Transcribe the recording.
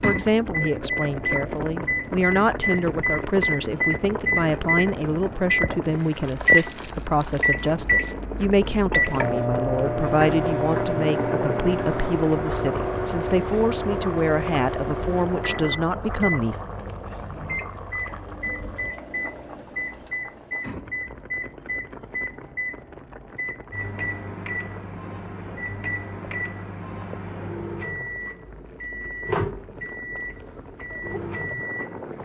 For example, he explained carefully, we are not tender with our prisoners if we think that by applying a little pressure to them we can assist the process of justice. You may count upon me, my lord, provided you want to make a complete upheaval of the city, since they force me to wear a hat of a form which does not become me.